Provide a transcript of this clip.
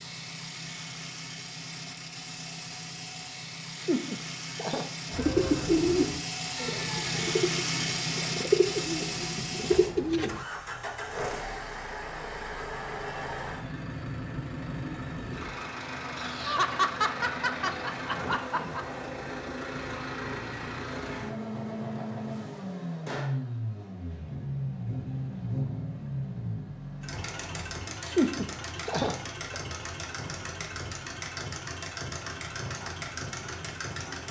(no speech)